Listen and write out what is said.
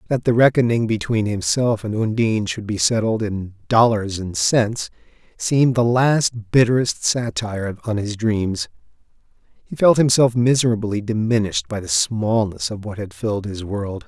that the reckoning between himself and Undine should be settled in dollars and cents seemed the last bitterest satire on his dreams. He felt himself miserably diminished by the smallness of what had filled his world.